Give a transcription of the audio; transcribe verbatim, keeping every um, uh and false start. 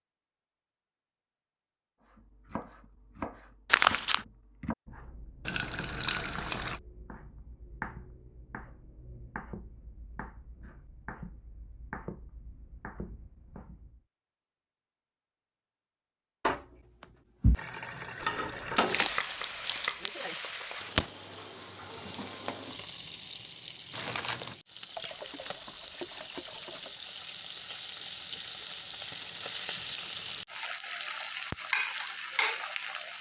(no speech)